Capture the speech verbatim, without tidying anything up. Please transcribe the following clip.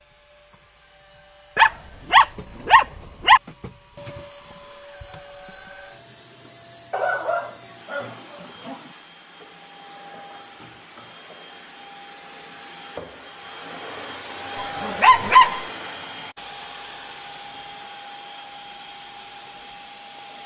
(no speech)